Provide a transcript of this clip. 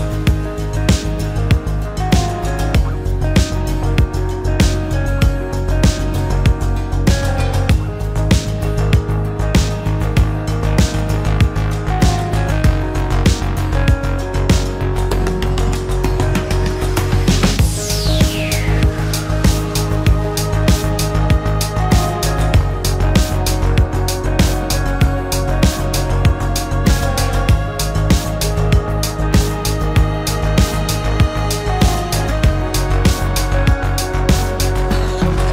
(no speech)